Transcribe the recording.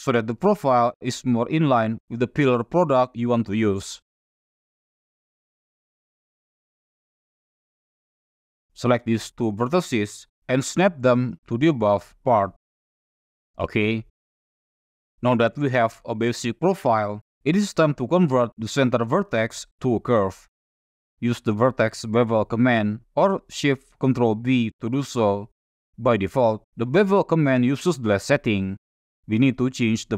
so that the profile is more in line with the pillar product you want to use. Select these two vertices and snap them to the above part. Okay. Now that we have a basic profile, it is time to convert the center vertex to a curve. Use the vertex bevel command or Shift-Ctrl-B to do so. By default, the bevel command uses glass setting. We need to change the